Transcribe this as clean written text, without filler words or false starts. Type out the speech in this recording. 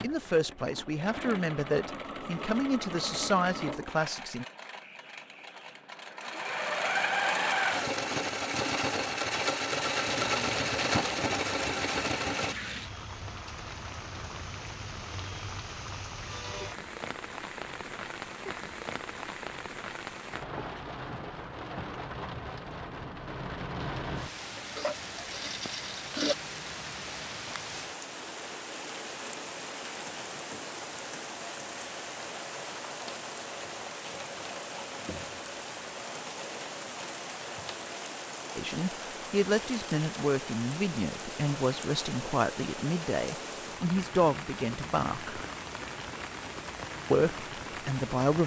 In the first place, we have to remember that in coming into the society of the classics in he had left his men at work in the vineyard, and was resting quietly at midday, when his dog began to bark. Work and the biography